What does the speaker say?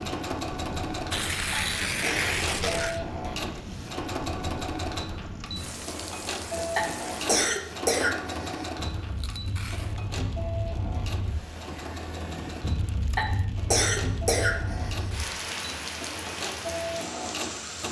(no speech)